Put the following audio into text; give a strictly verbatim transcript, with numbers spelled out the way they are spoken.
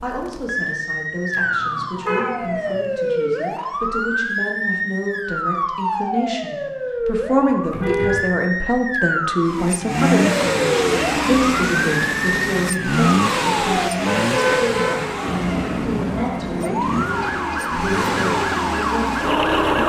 I also set aside those actions which would have conformed to duty, but to which men have no direct inclination, performing them because they are impelled thereto by some other inclination. This is a good which goes in front of the not to wait.